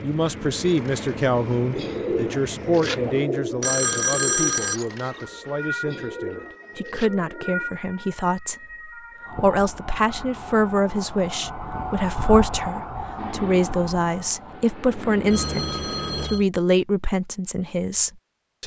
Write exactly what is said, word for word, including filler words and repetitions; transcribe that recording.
You must perceive, Mister Calhoun, that your sport endangers the lives of other people who have not the slightest interest in it. He could not care for him, he thought, or else the passionate fervor of his wish would have forced her to raise those eyes, if but for an instant, to read the late repentance in his.